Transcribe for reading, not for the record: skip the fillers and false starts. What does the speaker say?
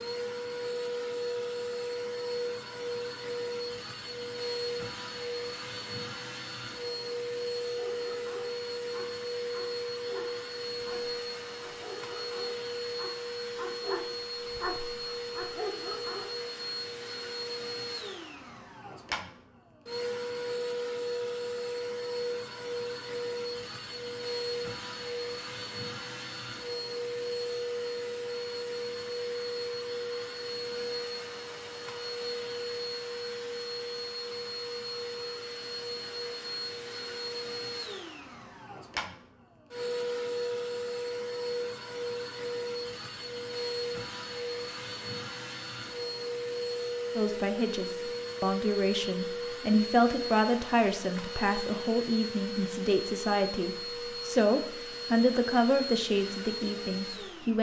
Closed by hedges, long duration, and he felt it rather tiresome to pass a whole evening in sedate society, so, under the cover of the shades of the evening, he went